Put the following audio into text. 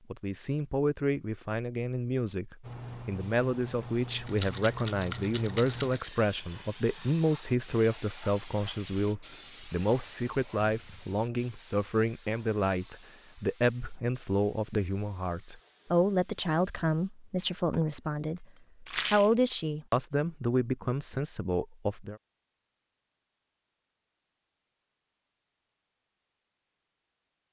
What we see in poetry we find again in music, in the melodies of which we have recognized the universal expression of the inmost history of the self-conscious will, the most secret life, longing, suffering, and delight, the ebb and flow of the human heart. Oh, let the child come, Mr. Fulton responded. How old is she? Thus then do we become sensible of their